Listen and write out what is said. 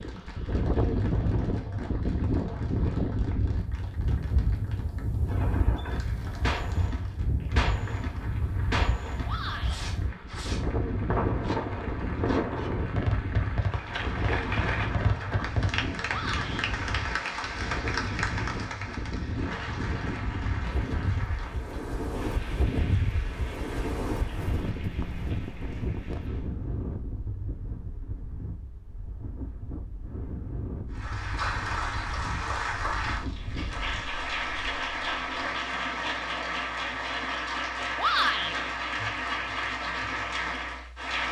(no speech)